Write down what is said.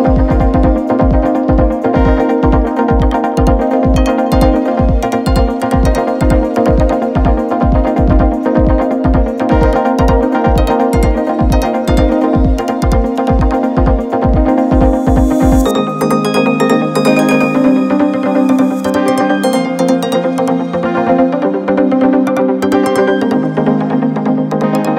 (no speech)